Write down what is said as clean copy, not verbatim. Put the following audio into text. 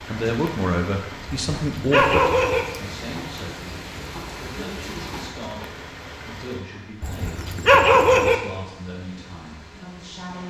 And there would, moreover, be something awkward. The bill should be paid. Last and only time.